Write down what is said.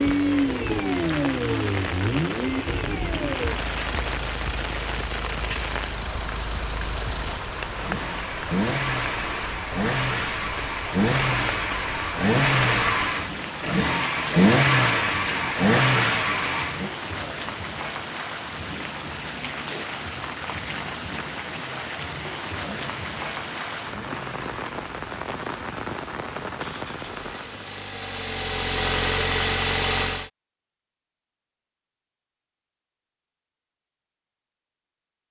(no speech)